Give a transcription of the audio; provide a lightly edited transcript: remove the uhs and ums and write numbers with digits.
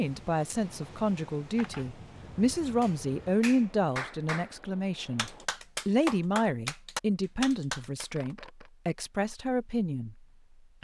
by a sense of conjugal duty, Mrs. Romsey only indulged in an exclamation. Lady Myrie, independent of restraint, expressed her opinion.